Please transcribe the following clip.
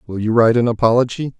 Will you write an apology?